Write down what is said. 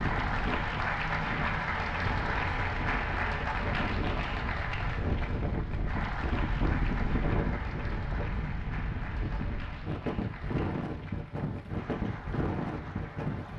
(no speech)